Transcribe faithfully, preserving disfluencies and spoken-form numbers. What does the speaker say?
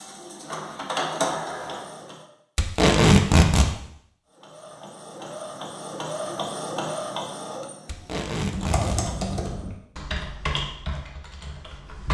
(no speech)